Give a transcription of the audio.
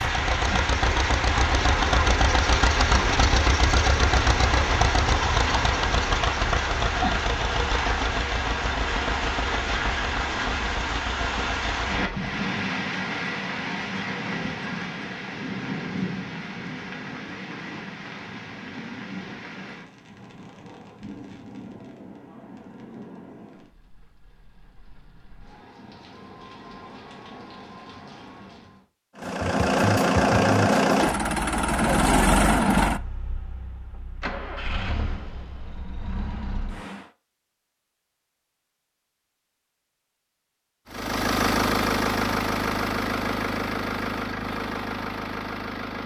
(no speech)